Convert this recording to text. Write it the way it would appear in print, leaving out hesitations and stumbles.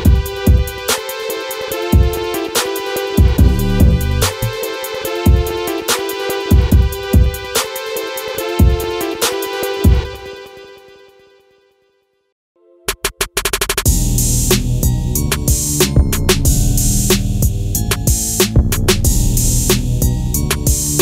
(no speech)